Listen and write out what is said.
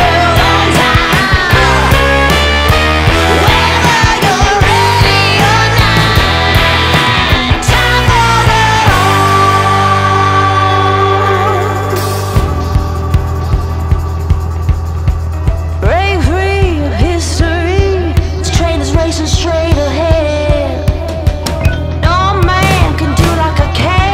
(no speech)